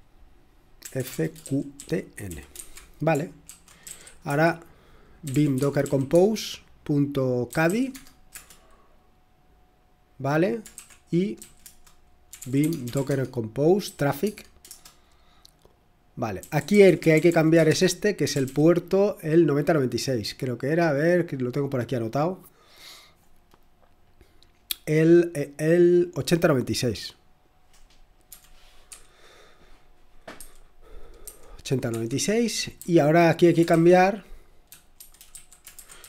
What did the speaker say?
fqtn. Vale. Ahora vim docker compose.cadi, vale, y vim docker compose traffic. Vale, aquí el que hay que cambiar es este, que es el puerto, el 9096, creo que era, a ver, que lo tengo por aquí anotado. El 8096. 8096. Y ahora aquí hay que cambiar